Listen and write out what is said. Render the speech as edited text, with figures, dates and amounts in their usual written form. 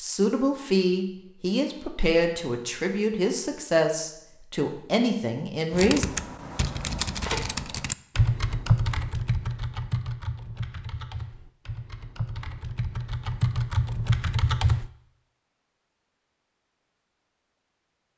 suitable fee he is prepared to attribute his success to anything in reason.